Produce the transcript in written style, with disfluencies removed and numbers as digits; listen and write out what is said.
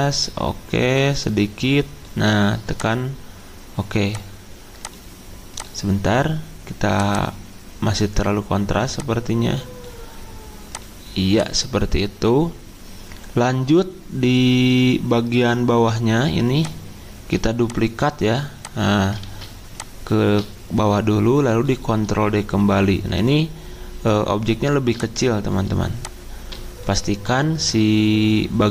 Oke, sedikit. Nah, tekan oke. Sebentar, kita masih terlalu kontras sepertinya. Iya, seperti itu. Lanjut di bagian bawahnya ini kita duplikat ya. Nah, ke bawah dulu lalu di Ctrl D kembali. Nah, ini objeknya lebih kecil, teman-teman. Pastikan si